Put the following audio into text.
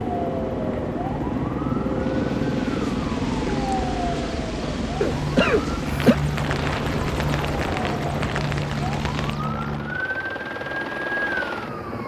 (no speech)